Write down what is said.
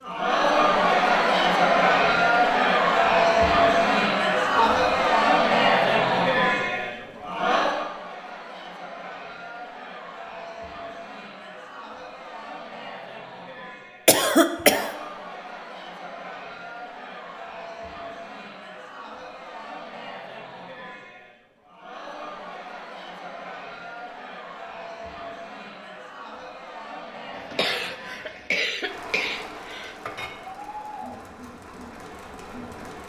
(no speech)